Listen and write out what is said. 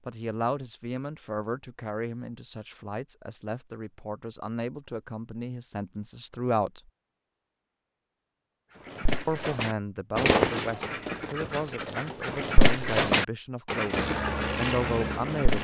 but he allowed his vehement fervor to carry him into such flights as left the reporters unable to accompany his sentences throughout. Powerful hand, the balance of the West, till it was at length overthrown by the ambition of Clovis, and although unable